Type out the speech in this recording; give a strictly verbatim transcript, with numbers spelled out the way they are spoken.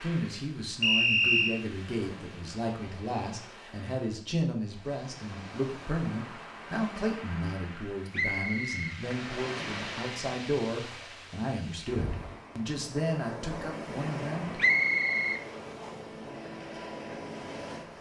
soon as he was snoring a good regular gait that was likely to last, and had his chin on his breast and looked permanent, Hal Clayton nodded towards the diamonds and then towards the outside door, and I understood. And just then I took up one of them